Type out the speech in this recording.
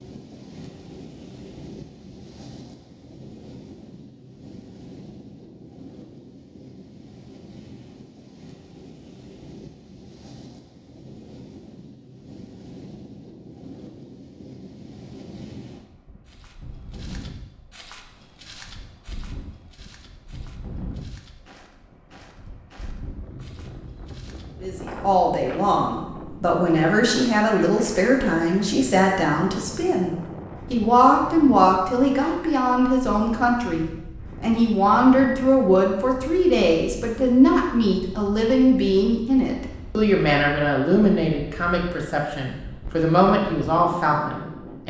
Busy all day long, but whenever she had a little spare time she sat down to spin. He walked and walked till he got beyond his own country, and he wandered through a wood for 3 days, but did not meet a living being in it. Peculiar manner of an illuminated comic perception. For the moment he was all falcon,